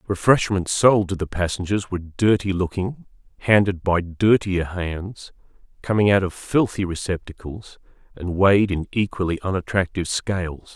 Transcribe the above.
Refreshments sold to the passengers were dirty-looking, handed by dirtier hands, coming out of filthy receptacles, and weighed in equally unattractive scales.